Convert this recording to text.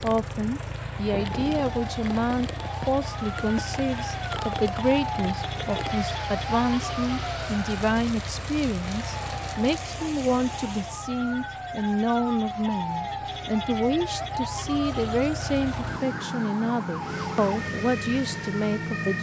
Often, the idea which a man falsely conceives of the greatness of his advancement in divine experience, makes him want to be seen and known of men, and to wish to see the very same perfection in others. So what use to make of the